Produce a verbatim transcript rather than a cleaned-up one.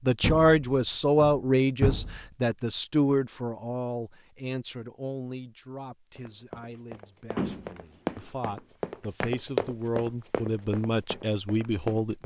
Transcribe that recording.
The charge was so outrageous that the steward for all answered only dropped his eyelids bashfully. Thought the face of the world would have been much as we behold it